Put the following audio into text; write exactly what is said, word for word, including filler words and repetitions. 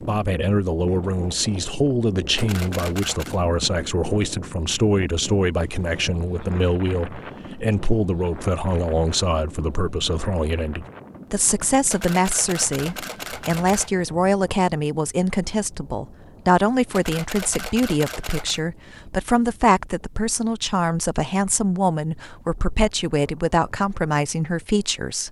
Bob had entered the lower room, seized hold of the chain by which the flour sacks were hoisted from story to story by connection with the mill wheel, and pulled the rope that hung alongside for the purpose of throwing it in. The success of the Mastercy and last year's Royal Academy was incontestable, not only for the intrinsic beauty of the picture, but from the fact that the personal charms of a handsome woman were perpetuated without compromising her features.